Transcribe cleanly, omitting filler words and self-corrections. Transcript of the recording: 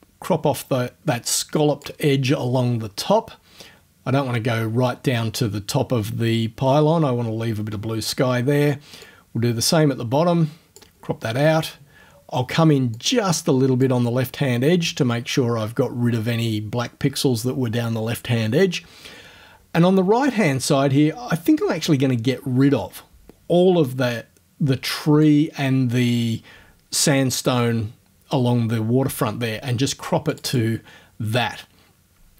crop off that scalloped edge along the top. I don't want to go right down to the top of the pylon. I want to leave a bit of blue sky there. We'll do the same at the bottom, crop that out. I'll come in just a little bit on the left-hand edge to make sure I've got rid of any black pixels that were down the left-hand edge. And on the right-hand side here, I think I'm actually going to get rid of all of the tree and the sandstone along the waterfront there and just crop it to that.